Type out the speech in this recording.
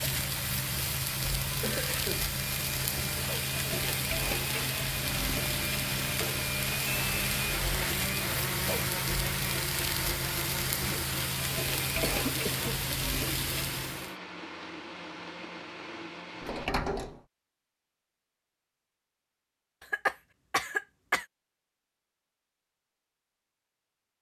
(no speech)